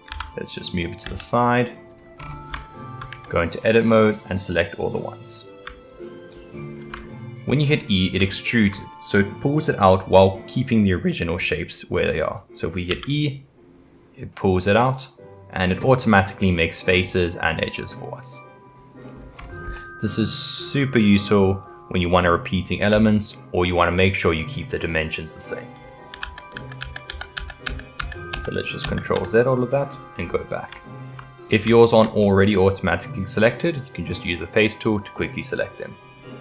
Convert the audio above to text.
Let's just move it to the side. Go into edit mode and select all the ones. When you hit E, it extrudes it, so it pulls it out while keeping the original shapes where they are. So if we hit E, it pulls it out, and it automatically makes faces and edges for us. This is super useful when you want to repeating elements, or you want to make sure you keep the dimensions the same. So let's just Control Z all of that and go back. If yours aren't already automatically selected, you can just use the face tool to quickly select them.